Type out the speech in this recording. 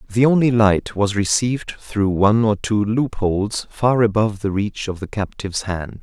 The only light was received through 1 or 2 loopholes far above the reach of the captive's hand.